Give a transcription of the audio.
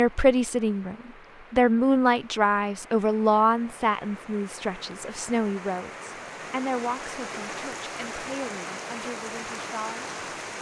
Their pretty sitting room, their moonlight drives over lawn, satin smooth stretches of snowy roads, and their walks home from church and prayer meeting under the winter stars.